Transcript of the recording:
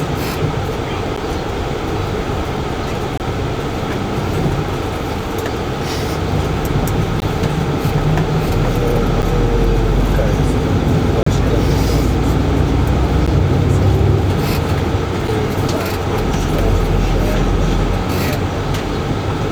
(no speech)